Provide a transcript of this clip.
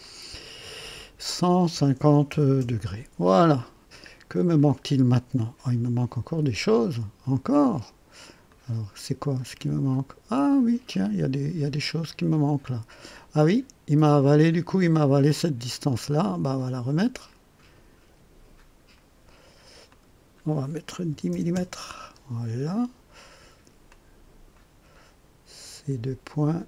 150 degrés. Voilà. Que me manque-t-il maintenant? Oh, il me manque encore des choses. Encore. Alors, c'est quoi ce qui me manque? Ah oui, tiens, il y a des choses qui me manquent là. Ah oui, il m'a avalé, du coup, il m'a avalé cette distance-là. Bah, on va la remettre. On va mettre 10 mm. Voilà. Ces deux points